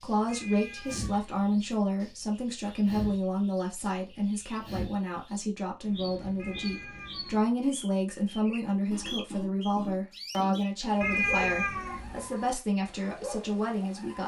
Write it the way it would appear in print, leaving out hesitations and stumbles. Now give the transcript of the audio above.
Claus raked his left arm and shoulder. Something struck him heavily along the left side, and his cap light went out as he dropped and rolled under the Jeep, drawing in his legs and fumbling under his coat for the revolver. We're all gonna chat over the fire. That's the best thing after such a wedding as we got.